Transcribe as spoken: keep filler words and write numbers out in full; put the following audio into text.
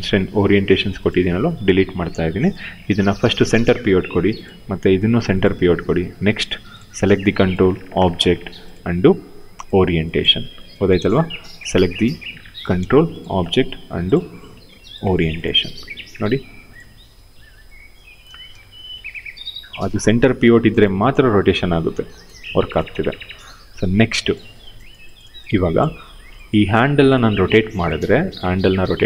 ಓರಿಯೆಂಟೇಷನ್ಸ್ ಕೊಟ್ಟಿದ್ದೀನಲ್ಲ delete ಮಾಡ್ತಾ ಇದ್ದೀನಿ. ಇದನ್ನು ಫಸ್ಟ್ ಸೆಂಟರ್ ಪಿವಟ್ ಕೊಡಿ ಮತ್ತು ಇದನ್ನು ಸೆಂಟರ್ ಪಿವಟ್ ಕೊಡಿ. Next select the control object undo orientation. ಗೊತ್ತಾಯ್ತಲ್ವ? Select the control object undo orientation. ನೋಡಿ, ಅದು ಸೆಂಟರ್ ಪಿವಟ್ ಇದ್ದರೆ ಮಾತ್ರ ರೊಟೇಷನ್ ಆಗುತ್ತೆ, ವರ್ಕ್ ಆಗ್ತಿದೆ. ಸೊ ನೆಕ್ಸ್ಟು ಇವಾಗ ಈ ಹ್ಯಾಂಡಲ್ನ ನಾನು ರೊಟೇಟ್ ಮಾಡಿದ್ರೆ ಹ್ಯಾಂಡಲ್ನ ರೊಟೇಟ್